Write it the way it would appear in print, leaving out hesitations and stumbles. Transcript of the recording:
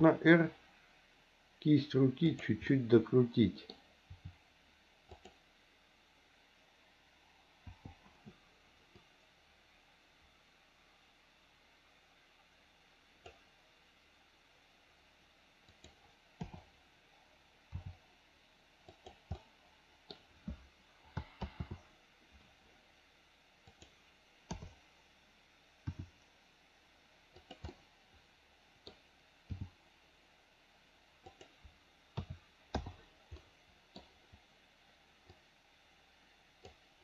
На R кисть руки чуть-чуть докрутить.